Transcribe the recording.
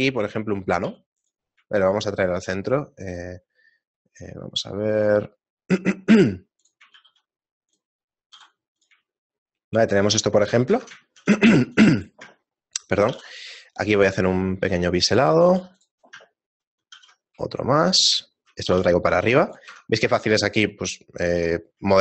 aquí, por ejemplo, un plano. Lo vamos a traer al centro. Vamos a ver. Vale, tenemos esto, por ejemplo. Perdón. Aquí voy a hacer un pequeño biselado. Otro más. Esto lo traigo para arriba. ¿Veis qué fácil es aquí? Pues